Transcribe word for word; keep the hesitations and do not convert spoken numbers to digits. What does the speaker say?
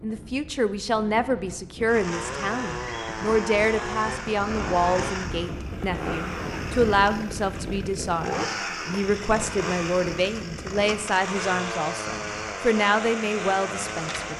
In the future we shall never be secure in this town, nor dare to pass beyond the walls and gate, nephew, to allow himself to be disarmed. And he requested my Lord Yvain to lay aside his arms also, for now they may well dispense with